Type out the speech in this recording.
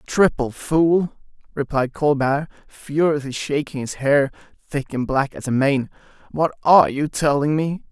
"Triple fool," replied Colbert, furiously shaking his hair, thick and black as a mane. "What are you telling me?